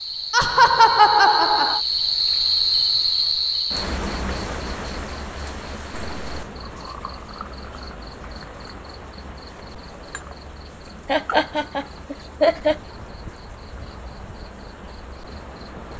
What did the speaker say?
(no speech)